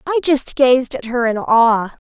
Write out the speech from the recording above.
I just gazed at her in awe.